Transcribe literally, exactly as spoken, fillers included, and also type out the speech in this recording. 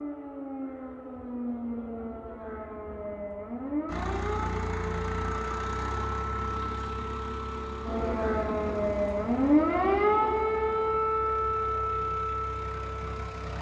(no speech)